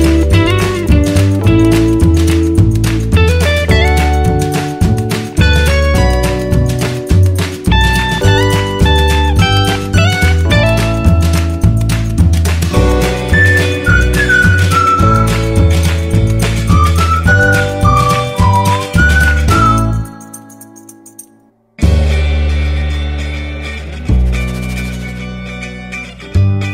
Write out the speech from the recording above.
(no speech)